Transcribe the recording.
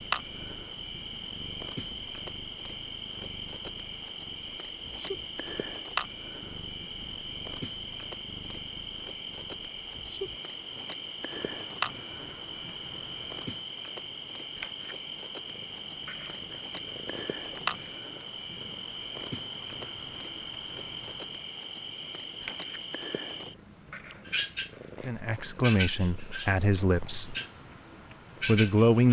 An exclamation at his lips. With a glowing